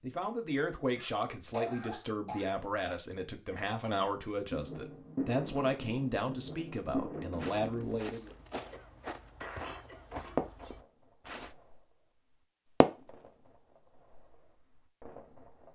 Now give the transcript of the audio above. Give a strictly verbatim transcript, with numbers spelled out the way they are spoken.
They found that the earthquake shock had slightly disturbed the apparatus, and it took them half an hour to adjust it. That's what I came down to speak about in the lab-related...